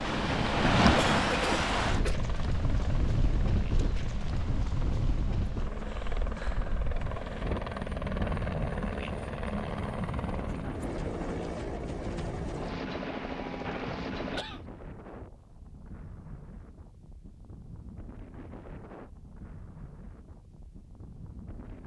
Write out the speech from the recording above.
(no speech)